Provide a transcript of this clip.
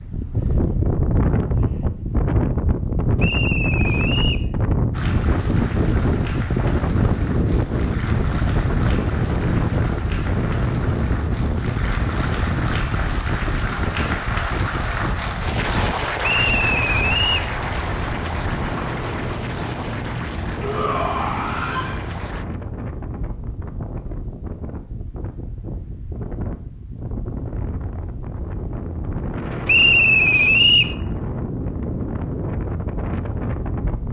(no speech)